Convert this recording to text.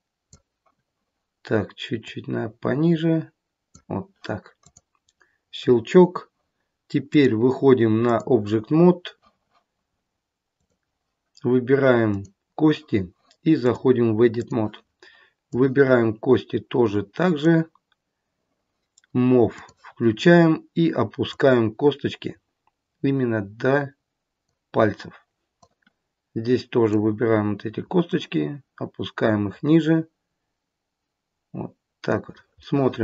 Так, чуть-чуть пониже. Вот так. Щелчок. Теперь выходим на Object Mode. Выбираем кости и заходим в Edit Mode. Выбираем кости тоже так же. Move включаем и опускаем косточки именно до пальцев. Здесь тоже выбираем вот эти косточки, опускаем их ниже. Вот так вот. Смотрим.